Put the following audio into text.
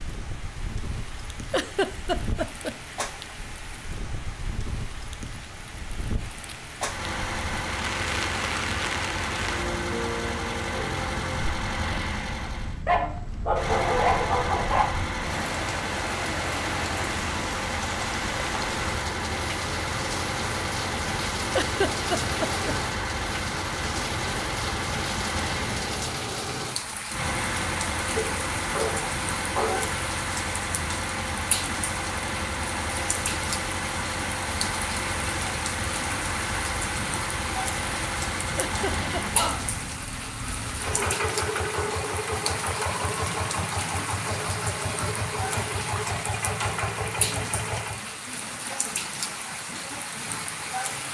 (no speech)